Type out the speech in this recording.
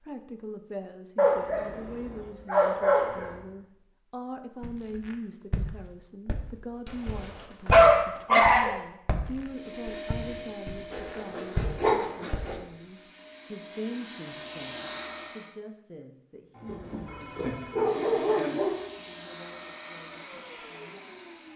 Practical affairs, he said, with a wave of his hand toward the neighbour, are, if I may use the comparison, the garden walks upon which we hewn upon either side of the flowers of the His game, she said, suggested that he